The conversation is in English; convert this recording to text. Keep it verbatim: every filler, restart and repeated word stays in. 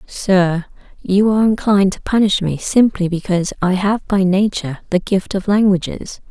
Sir, you are inclined to punish me simply because I have by nature the gift of languages.